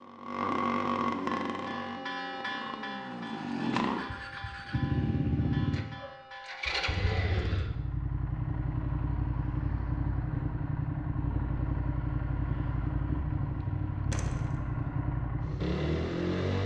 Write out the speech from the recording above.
(no speech)